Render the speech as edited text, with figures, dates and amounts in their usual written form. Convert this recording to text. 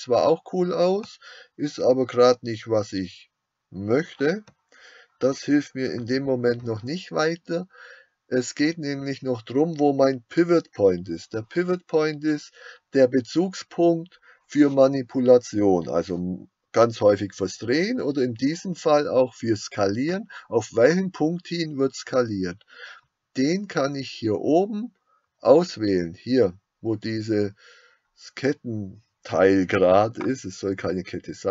zwar auch cool aus, ist aber gerade nicht, was ich möchte. Das hilft mir in dem Moment noch nicht weiter. Es geht nämlich noch darum, wo mein Pivot Point ist. Der Pivot Point ist der Bezugspunkt für Manipulation, also ganz häufig fürs Drehen oder in diesem Fall auch für Skalieren. Auf welchen Punkt hin wird skaliert? Den kann ich hier oben auswählen. Hier, wo dieses Kettenteilgrad ist. Es soll keine Kette sein.